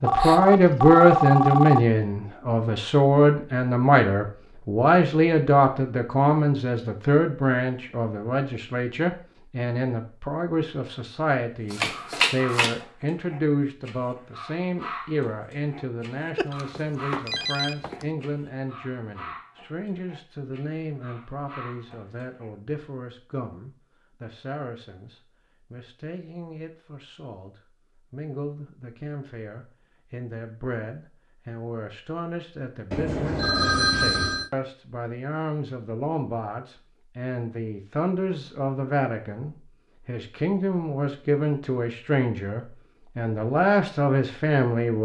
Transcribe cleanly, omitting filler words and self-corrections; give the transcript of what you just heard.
The pride of birth and dominion of the sword and the mitre wisely adopted the Commons as the third branch of the legislature, and in the progress of society they were introduced about the same era into the national assemblies of France, England, and Germany. Strangers to the name and properties of that odoriferous gum, the Saracens, mistaking it for salt, mingled the camphor in their bread, and were astonished at the bitterness of the taste. Pressed by the arms of the Lombards and the thunders of the Vatican, his kingdom was given to a stranger, and the last of his family